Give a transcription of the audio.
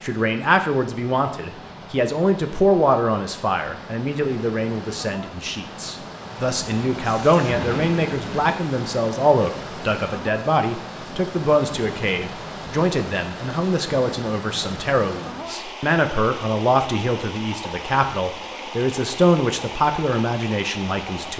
should rain afterwards be wanted, he has only to pour water on his fire, and immediately the rain will descend in sheets. Thus, in New Caledonia, the rainmakers blackened themselves all over, dug up a dead body, took the bones to a cave, jointed them, and hung the skeleton over some taro leaves. In Manipur, on a lofty hill to the east of the capital, there is a stone which the popular imagination likens to